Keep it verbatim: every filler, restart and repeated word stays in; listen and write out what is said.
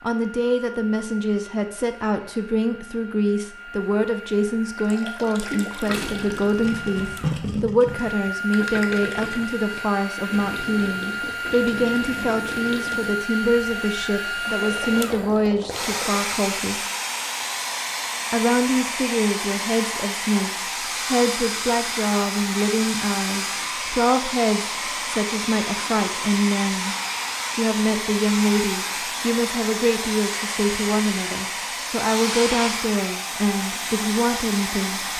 On the day that the messengers had set out to bring through Greece the word of Jason's going forth in quest of the Golden Fleece, the woodcutters made their way up into the forest of Mount Pelion. They began to fell trees for the timbers of the ship that was to make the voyage to far Colchis. Around these figures were heads of snakes, heads with black jaws and glittering eyes, twelve heads such as might affright any man. You have met the young ladies. You must have a great deal to say to one another, so I will go downstairs, and, if you want anything,